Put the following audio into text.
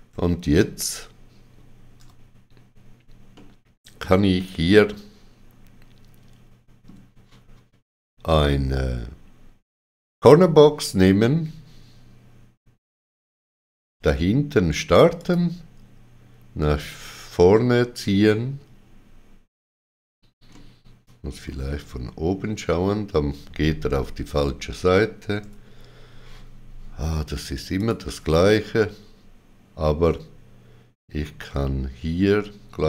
Und jetzt kann ich hier eine Cornerbox nehmen, da hinten starten, nach vorne ziehen, muss vielleicht von oben schauen, dann geht er auf die falsche Seite. Das ist immer das Gleiche, aber ich kann hier, glaube